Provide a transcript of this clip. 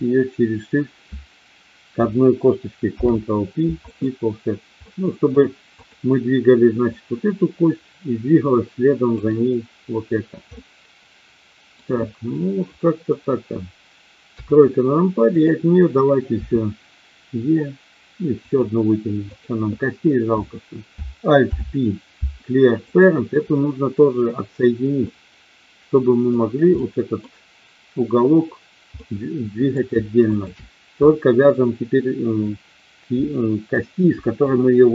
ее через Shift к одной косточке Ctrl-P и Offset. Ну, чтобы мы двигали, значит, вот эту кость и двигалась следом за ней вот это. Так, ну вот как-то так. Тройка на рампаде, и от нее давайте еще Е, еще одну вытянем. Что нам костей жалко. Alt-P, Clear Parent, это нужно тоже отсоединить, чтобы мы могли вот этот уголок двигать отдельно. Только вяжем теперь кости, из которой мы ее